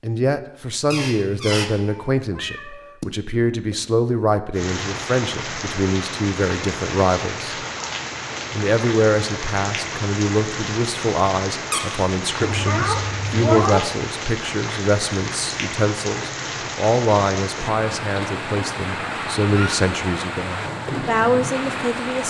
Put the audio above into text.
And yet, for some years, there had been an acquaintanceship, which appeared to be slowly ripening into a friendship between these two very different rivals. And everywhere as he passed, Kennedy looked with wistful eyes upon inscriptions, funeral vessels, pictures, vestments, utensils, all lying as pious hands had placed them so many centuries ago. Bowers in the fig of the